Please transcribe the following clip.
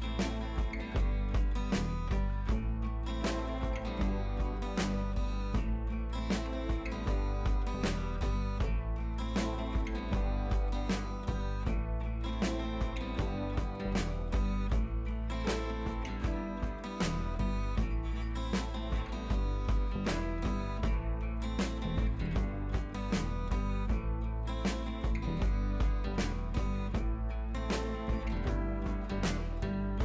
(no speech)